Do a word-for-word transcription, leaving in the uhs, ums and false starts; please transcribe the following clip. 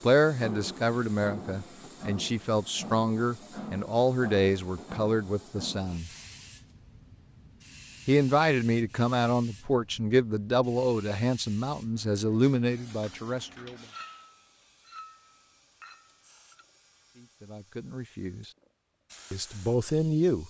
Claire had discovered America, and she felt stronger, and all her days were colored with the sun. He invited me to come out on the porch and give the double O to handsome mountains as illuminated by terrestrial that I couldn't refuse. It's both in you.